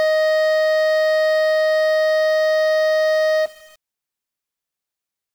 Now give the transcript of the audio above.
(no speech)